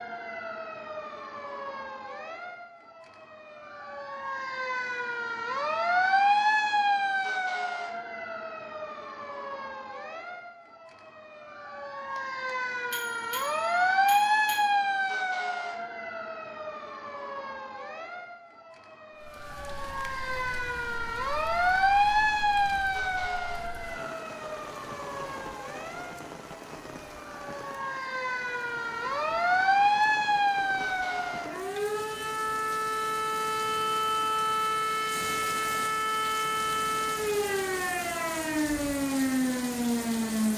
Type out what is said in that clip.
(no speech)